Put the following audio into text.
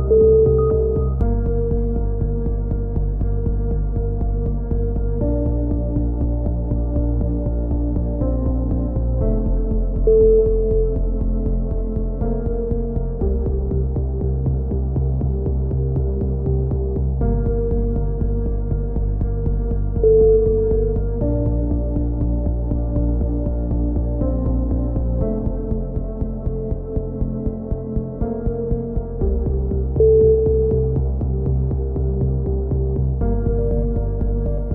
(no speech)